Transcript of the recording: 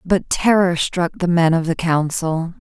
But terror struck the men of the council.